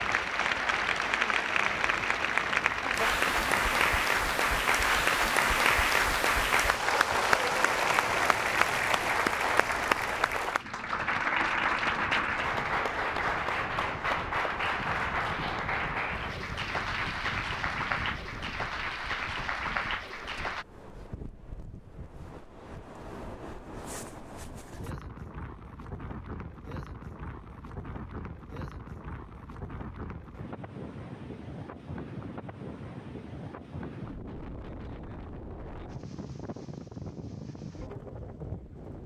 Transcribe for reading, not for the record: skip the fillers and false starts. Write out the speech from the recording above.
(no speech)